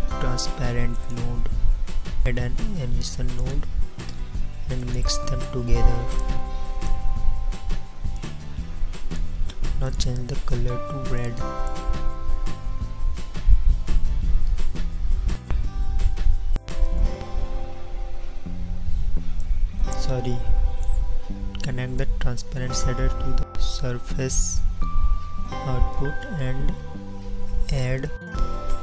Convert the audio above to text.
transparent node, add an emission node and mix them together. Now change the color to red. Connect the transparent shader to the surface output and add